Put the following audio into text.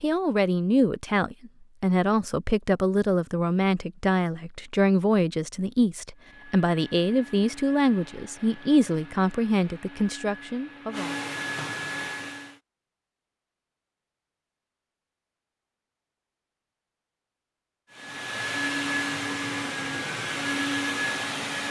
He already knew Italian, and had also picked up a little of the Romantic dialect during voyages to the East, and by the aid of these two languages, he easily comprehended the construction of all.